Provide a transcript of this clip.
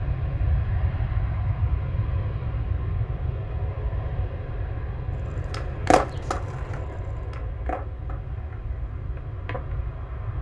(no speech)